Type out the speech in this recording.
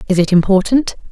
Is it important?